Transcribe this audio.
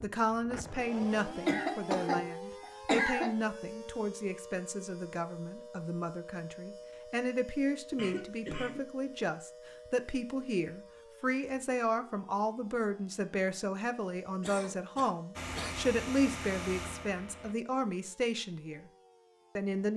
The colonists pay nothing for their land. They pay nothing towards the expenses of the government of the mother country, and it appears to me to be perfectly just that people here, free as they are from all the burdens that bear so heavily on those at home, should at least bear the expense of the army stationed here. And in the